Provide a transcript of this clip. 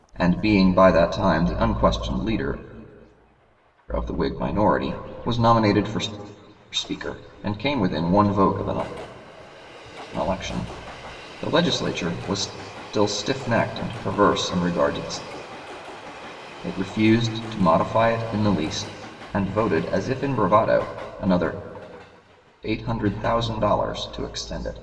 and being by that time the unquestioned leader of the Whig minority, was nominated for Speaker, and came within 1 vote of an election. The legislature was still stiff-necked and perverse in regard to this. It refused to modify it in the least, and voted, as if in bravado, another $800,000 to extend it.